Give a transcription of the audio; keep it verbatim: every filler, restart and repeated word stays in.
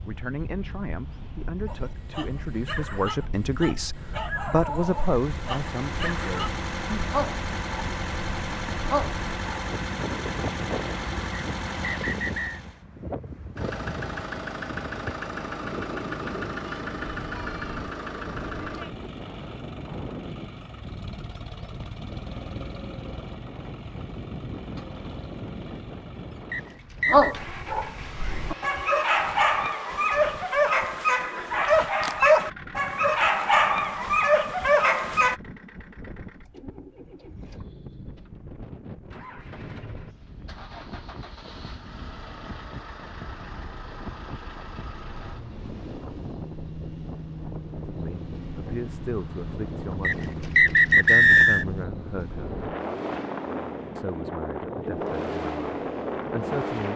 Returning in triumph, he undertook to introduce his worship into Greece, but was opposed by some thinkers. Oh. Oh. Oh. Appears still to afflict your mother. I don't understand whether I hurt her. So was married at the deathbed of my mother, and certainly